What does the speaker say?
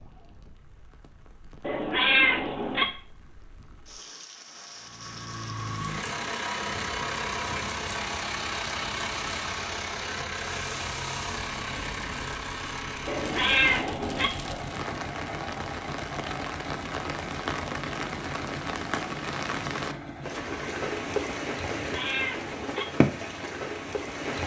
(no speech)